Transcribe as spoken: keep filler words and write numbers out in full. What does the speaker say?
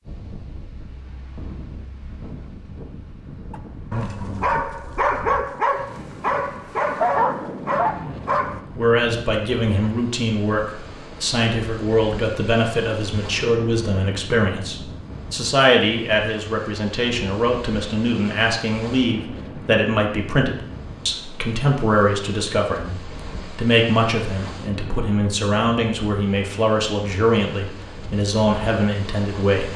Whereas by giving him routine work, the scientific world got the benefit of his matured wisdom and experience. Society, at his representation, wrote to Mister Newton asking leave that it might be printed. Contemporaries to discover him, to make much of him, and to put him in surroundings where he may flourish luxuriantly in his own heaven-intended way.